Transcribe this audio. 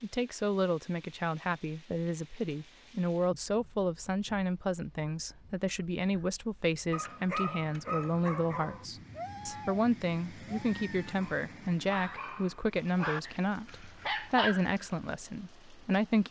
It takes so little to make a child happy that it is a pity, in a world so full of sunshine and pleasant things, that there should be any wistful faces, empty hands, or lonely little hearts. For one thing, you can keep your temper, and Jack, who is quick at numbers, cannot. That is an excellent lesson, and I think